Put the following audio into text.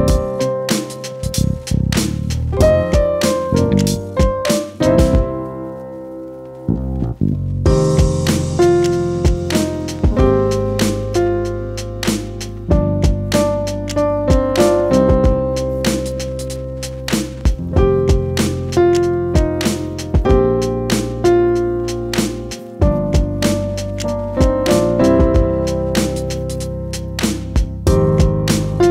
(no speech)